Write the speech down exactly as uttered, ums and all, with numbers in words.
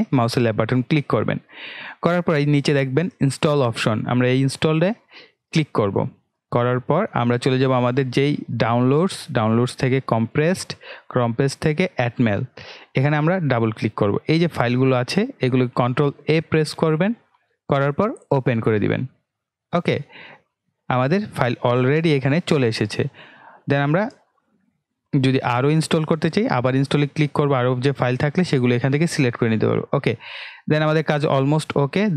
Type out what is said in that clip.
মাউসের left button click করবেন। করার পর এই নিচে দেখবেন ইনস্টল অপশন, আমরা এই ইনস্টলে ক্লিক করব। করার পর আমরা চলে যাব আমাদের যেই ডাউনলোডস ডাউনলোডস থেকে কম্প্রেসড কম্প্রেস থেকে অ্যাটমেল, এখানে আমরা ডাবল ক্লিক করব। এই যে ফাইলগুলো আছে এগুলো কন্ট্রোল এ প্রেস করবেন, করার পর ওপেন করে দিবেন। ওকে, আমাদের ফাইল অলরেডি এখানে চলে এসেছে। দেন আমরা যদি আরও ইনস্টল করতে চাই আবার ইনস্টলে ক্লিক করবো, আরও যে ফাইল থাকলে সেগুলো এখান থেকে সিলেক্ট করে নিতে পারবো। ওকে, দেন আমাদের কাজ অলমোস্ট ওকে।